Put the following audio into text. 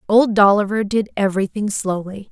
Old Dolliver did everything slowly.